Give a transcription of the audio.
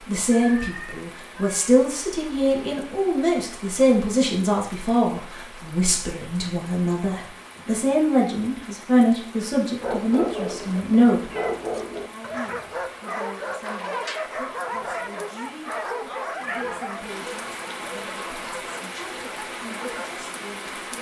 The same people were still sitting here in almost the same positions as before, whispering to one another. The same legend has furnished the subject of an interesting note.